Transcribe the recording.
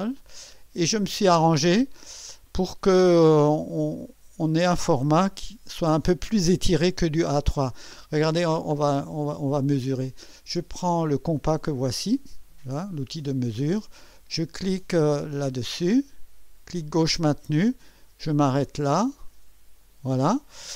et je me suis arrangé pour qu'on ait un format qui soit un peu plus étiré que du A3. Regardez, on va mesurer. Je prends le compas que voici, l'outil de mesure, je clique là-dessus, clic gauche maintenu, je m'arrête là, voilà.